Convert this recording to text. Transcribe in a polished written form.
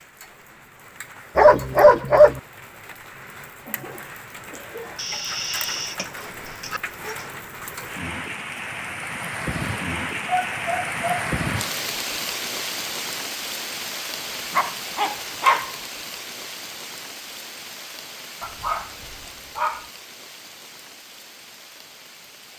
(no speech)